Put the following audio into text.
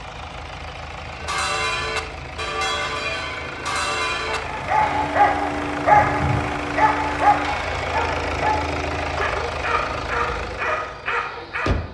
(no speech)